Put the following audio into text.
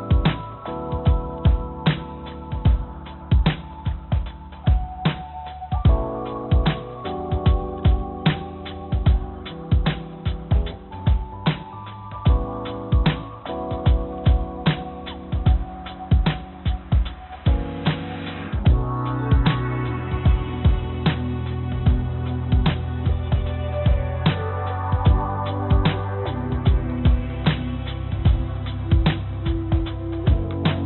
(no speech)